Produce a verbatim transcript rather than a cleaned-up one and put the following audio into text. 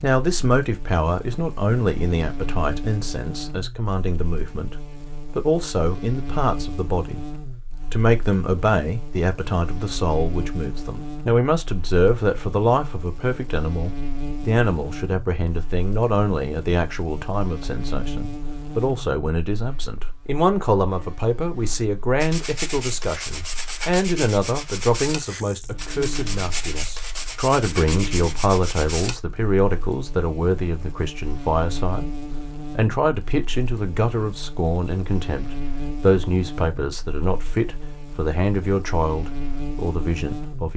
Now this motive power is not only in the appetite and sense as commanding the movement, but also in the parts of the body, to make them obey the appetite of the soul which moves them. Now we must observe that for the life of a perfect animal, the animal should apprehend a thing not only at the actual time of sensation, but also when it is absent. In one column of a paper we see a grand ethical discussion, and in another the droppings of most accursed nastiness. Try to bring to your parlour tables the periodicals that are worthy of the Christian fireside, and try to pitch into the gutter of scorn and contempt those newspapers that are not fit for the hand of your child or the vision of